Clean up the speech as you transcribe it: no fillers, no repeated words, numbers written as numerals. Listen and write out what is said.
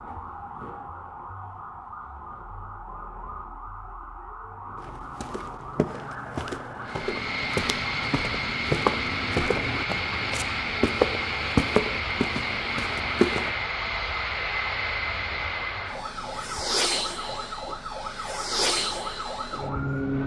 (no speech)